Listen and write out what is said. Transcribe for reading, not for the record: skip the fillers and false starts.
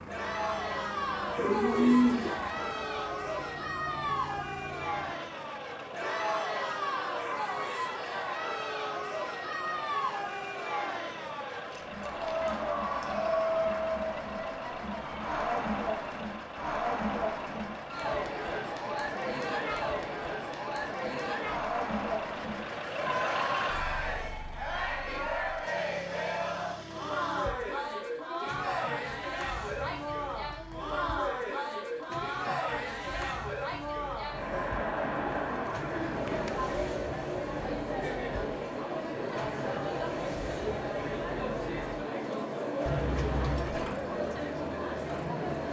(no speech)